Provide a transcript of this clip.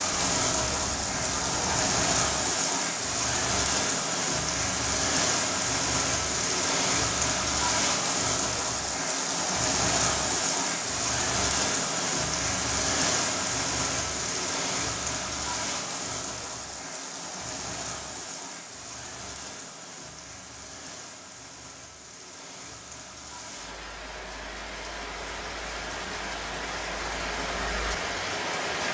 (no speech)